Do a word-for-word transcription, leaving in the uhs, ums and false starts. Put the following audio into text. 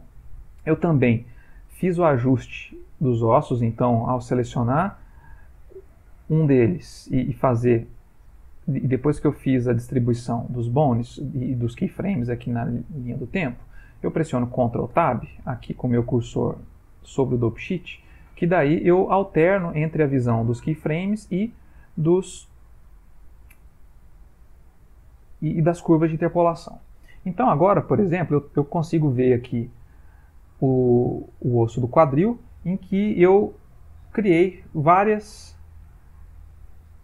Eu também fiz o ajuste dos ossos, então ao selecionar um deles e fazer, e depois que eu fiz a distribuição dos bones e dos keyframes aqui na linha do tempo, eu pressiono control tab aqui com o meu cursor sobre o dope sheet, que daí eu alterno entre a visão dos keyframes e, dos, e, e das curvas de interpolação. Então agora, por exemplo, eu, eu consigo ver aqui o, o osso do quadril, em que eu criei várias